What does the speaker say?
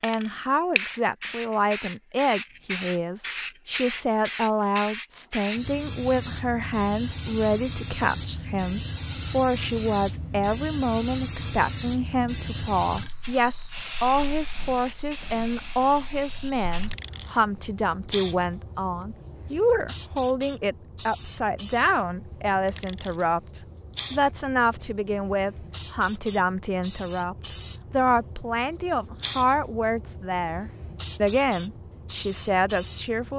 And how exactly like an egg he is, she said aloud, standing with her hands ready to catch him, for she was every moment expecting him to fall. Yes, all his horses and all his men, Humpty Dumpty went on. You're holding it upside down, Alice interrupted. That's enough to begin with, Humpty Dumpty interrupted. There are plenty of hard words there. Again, she said as cheerfully